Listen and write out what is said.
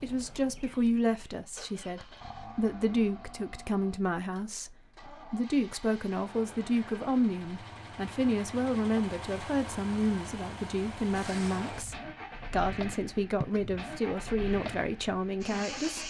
"It was just before you left us," she said, "that the Duke took to coming to my house. The Duke spoken of was the Duke of Omnium, and Phineas well remembered to have heard some rumours about the Duke and Madame Max. Garden since we got rid of 2 or 3 not very charming characters.